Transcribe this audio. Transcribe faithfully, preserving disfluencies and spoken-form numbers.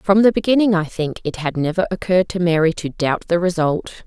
From the beginning, I think, it had never occurred to Mary to doubt the result.